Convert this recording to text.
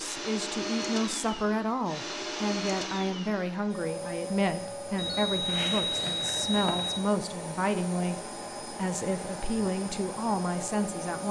is to eat no supper at all, and yet I am very hungry, I admit, and everything looks and smells most invitingly, as if appealing to all my senses at once.